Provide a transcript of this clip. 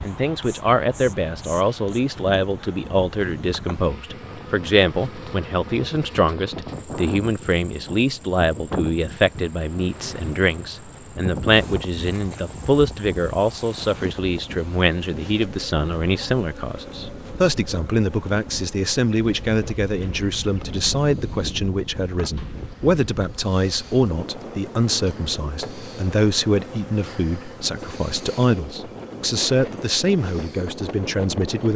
and things which are at their best are also least liable to be altered or discomposed. For example, when healthiest and strongest, the human frame is least liable to be affected by meats and drinks, and the plant which is in the fullest vigor also suffers least from winds or the heat of the sun or any similar causes. First example in the book of Acts is the assembly which gathered together in Jerusalem to decide the question which had arisen, whether to baptize or not the uncircumcised and those who had eaten of food sacrificed to idols. Assert that the same Holy Ghost has been transmitted without